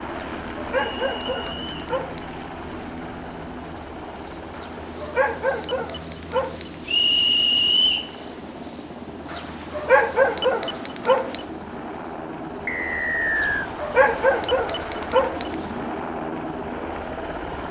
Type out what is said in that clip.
(no speech)